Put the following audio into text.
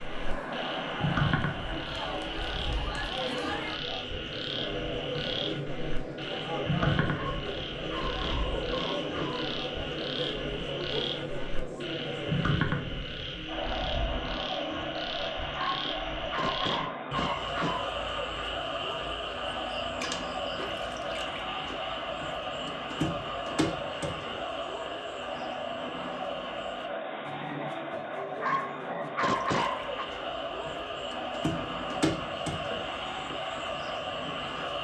(no speech)